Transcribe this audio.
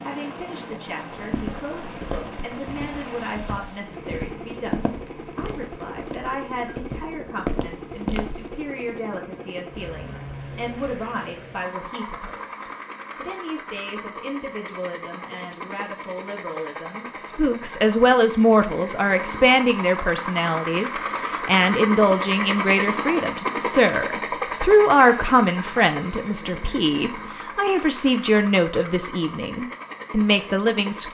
Having finished the chapter, he closed the book and demanded what I thought necessary to be done. I replied that I had entire confidence in his superior delicacy of feeling, and would abide by what he proposed. But in these days of individualism and radical liberalism, spooks as well as mortals are expanding their personalities and indulging in greater freedom. Sir, through our common friend, Mr. P., I have received your note of this evening. Make the living